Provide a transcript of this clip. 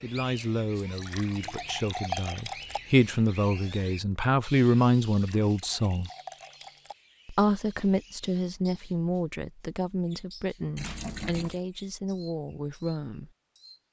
It lies low in a rude but sheltered valley, hid from the vulgar gaze, and powerfully reminds one of the old song. Arthur commits to his nephew Mordred the government of Britain and engages in a war with Rome.